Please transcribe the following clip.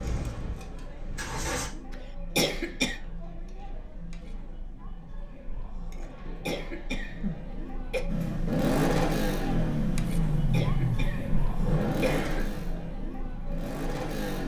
(no speech)